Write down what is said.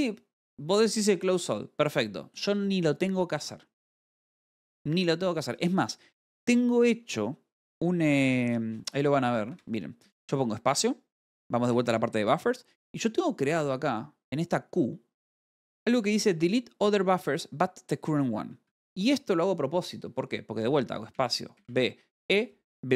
vos decís el close all. Perfecto. Yo ni lo tengo que hacer. Ni lo tengo que hacer. Es más, tengo hecho un... ahí lo van a ver. Miren, yo pongo espacio. Vamos de vuelta a la parte de buffers. Y yo tengo creado acá, en esta Q, algo que dice delete other buffers but the current one. Y esto lo hago a propósito. ¿Por qué? Porque de vuelta hago espacio B, E, B